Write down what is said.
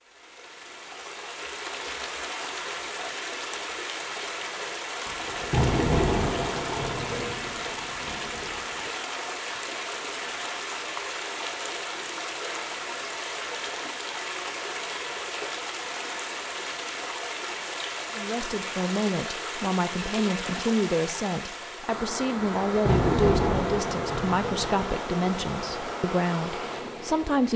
I rested for a moment, while my companions continued their ascent. I perceived we had already reduced my distance to microscopic dimensions. The ground. Sometimes